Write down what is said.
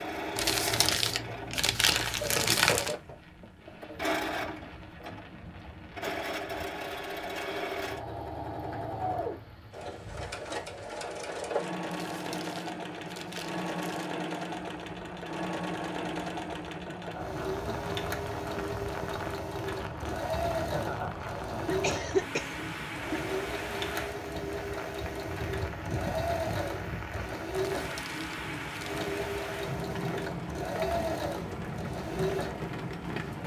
(no speech)